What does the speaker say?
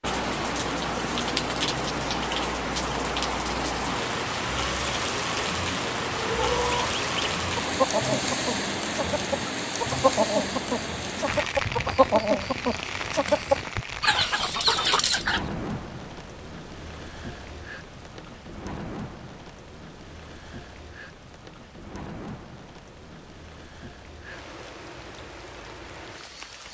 (no speech)